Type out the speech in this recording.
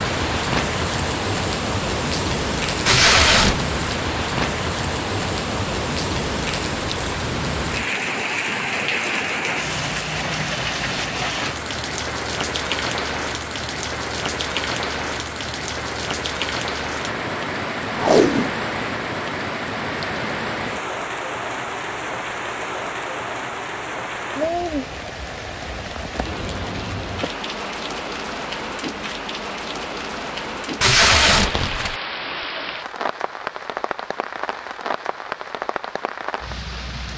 No.